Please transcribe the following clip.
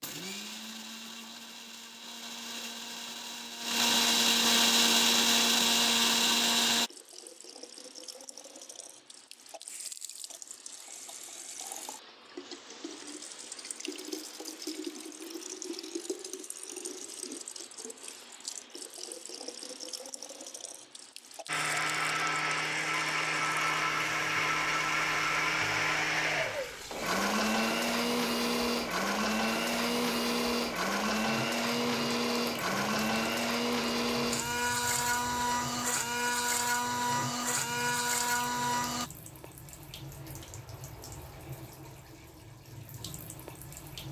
(no speech)